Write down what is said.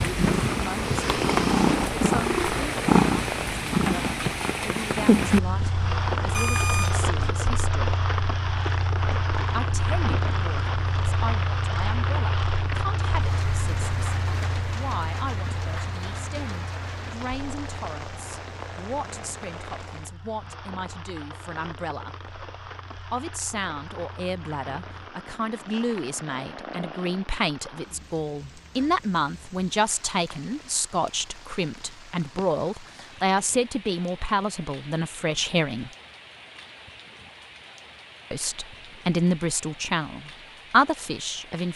Rains and torrents. What, screamed Hopkins, what am I to do for an umbrella? Of its sound, or air bladder, a kind of glue is made, and a green paint of its gall. In that month, when just taken, scotched, crimped, and broiled, they are said to be more palatable than a fresh herring. And in the Bristol Channel. Other fish of